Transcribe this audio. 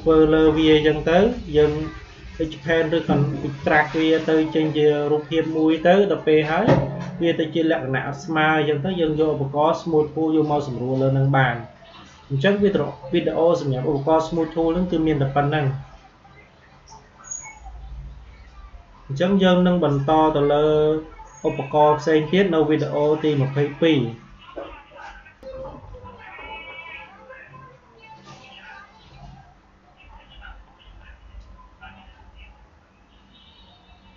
vừa lơ về dân tới dân Japan rồi còn track về tới trên rụp hiệp mũi tới đập về hết về tới trên lặng nạ smile dân tới dân vô có smooth tool vô mau sầm rùa lên năng bàn chắc video sầm nhập có smooth tool lên từ miền đập bàn năng chắc dân năng bẩn to từ lơ Opco xây thiết nâu video thì một PP